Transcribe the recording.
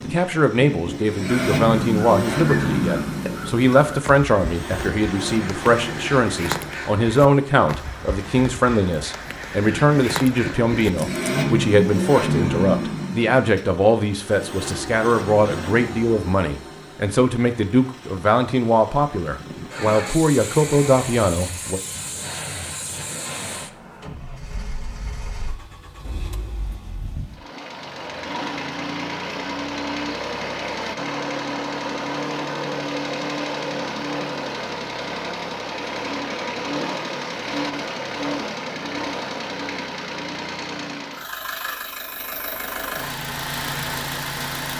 The capture of Naples gave the Duke of Valentinois his liberty again, so he left the French army after he had received the fresh assurances on his own account of the king's friendliness, and returned to the siege of Piombino, which he had been forced to interrupt. The object of all these fetes was to scatter abroad a great deal of money, and so to make the Duke of Valentinois popular, while poor Jacopo d'Appiano was...